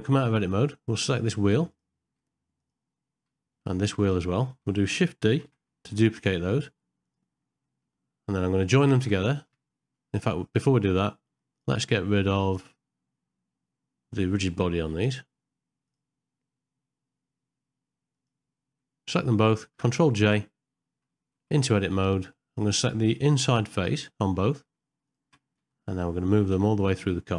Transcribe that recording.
come out of edit mode. We'll select this wheel and this wheel as well. We'll do Shift D to duplicate those. And then I'm going to join them together. In fact, before we do that, let's get rid of the rigid body on these. Select them both, Control J, into edit mode. I'm going to select the inside face on both. And now we're going to move them all the way through the car.